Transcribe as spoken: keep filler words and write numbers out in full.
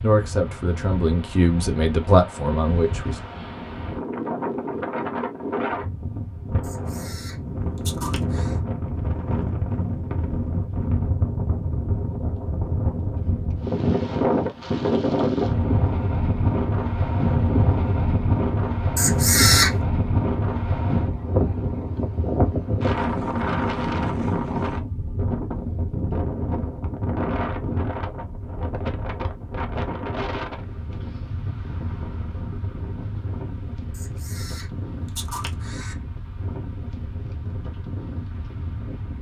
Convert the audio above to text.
nor except for the trembling cubes that made the platform on which we...